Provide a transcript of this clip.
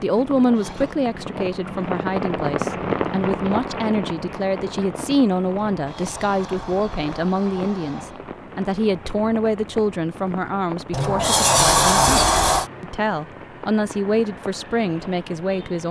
The old woman was quickly extricated from her hiding place, and with much energy declared that she had seen Onawandah disguised with war paint among the Indians, and that he had torn away the children from her arms before she could strike them. Tell, unless he waited for spring to make his way to his own